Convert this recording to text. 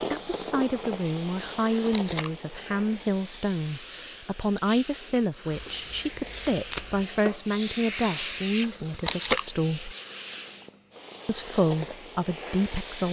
At the side of the room were high windows of Ham Hill stone, upon either sill of which she could sit by first mounting a desk and using it as a footstool. It was full of a deep exaltation.